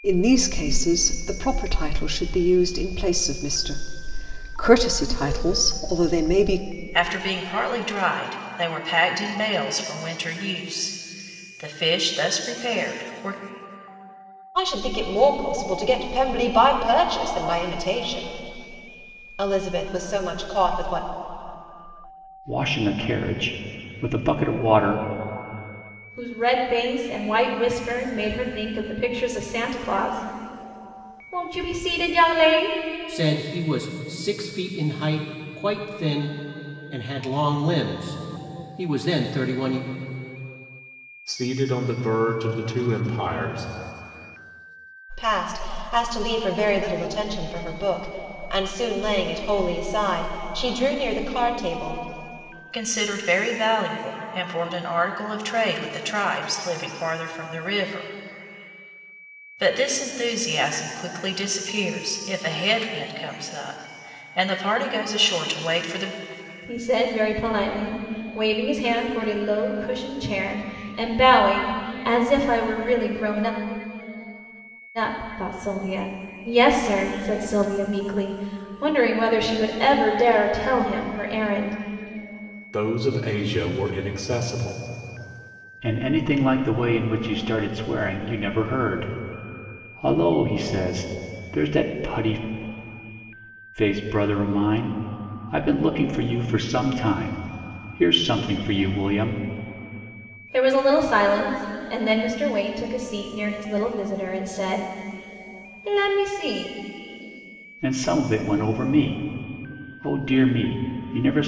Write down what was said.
In these cases, the proper title should be used in place of Mr. Courtesy titles, although they may be... After being partly dried, they were packed in bales for winter use. The fish thus prepared were... I should think it more possible to get to Pemberley by purchase than by imitation. Elizabeth was so much caught with what... Washing a carriage with a bucket of water, whose red face and white whiskers made her think of the pictures of Santa Claus. Won't you be seated, young lady? Said he was 6 feet in height, quite thin, and had long limbs. He was then 31 years. Seated on the verge of the 2 empires. Past, asked to leave her very little attention for her book, and soon laying it wholly aside, she drew near the card table. Considered very valuable, and formed an article of trade with the tribes living farther from the river. But this enthusiasm quickly disappears if a headwind comes up, and the party goes ashore to wait for the... He said very politely, waving his hand toward a low cushioned chair, and bowing as if I were really grown up. Thought Sylvia. Yes, sir, said Sylvia meekly, wondering whether she would ever dare tell him her errand. Those of Asia were inaccessible. And anything like the way in which you started swearing you never heard. Hello, he says, there's that putty-faced brother of mine. I've been looking for you for some time. Here's something for you, William. There was a little silence, and then Mr. Waite took a seat near his little visitor and said, Let me see. And some of it went over me. Oh dear me, you never